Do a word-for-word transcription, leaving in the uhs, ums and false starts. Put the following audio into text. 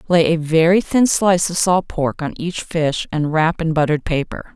Lay a very thin slice of salt pork on each fish and wrap in buttered paper.